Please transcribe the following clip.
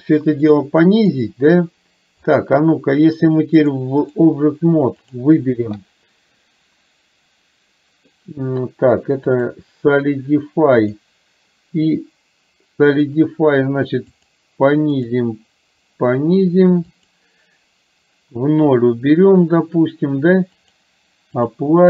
все это дело понизить, да? Так, а ну-ка, если мы теперь в Object Mode выберем, так, это Solidify, и Solidify, значит, понизим, в 0 уберем, допустим, да? Apply.